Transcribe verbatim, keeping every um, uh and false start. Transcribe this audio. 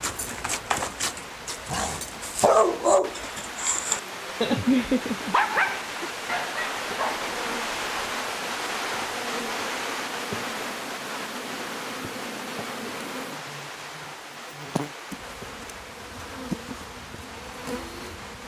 (no speech)